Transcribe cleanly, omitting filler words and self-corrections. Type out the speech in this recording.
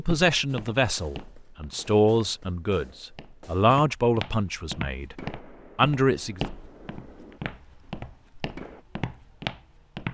Possession of the vessel and stores and goods, a large bowl of punch was made. Under its